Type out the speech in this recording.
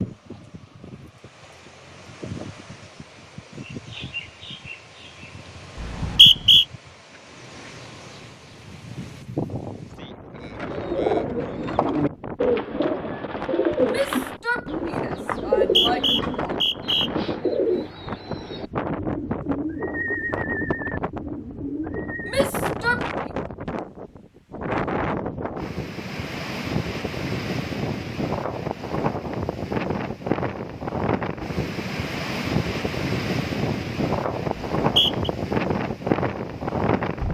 (no speech)